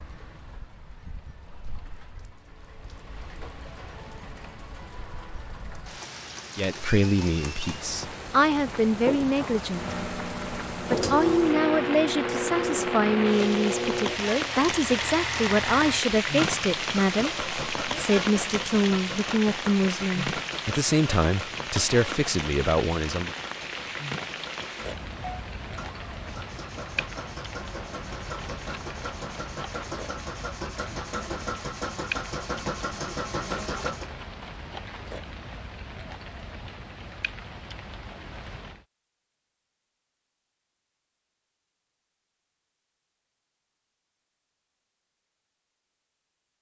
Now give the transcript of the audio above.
Yet pray leave me in peace. I have been very negligent. But are you now at leisure to satisfy me in these particulars? That is exactly what I should have guessed it, madam, said Mr. Tilney, looking at the Moslem. At the same time, to stare fixedly about one is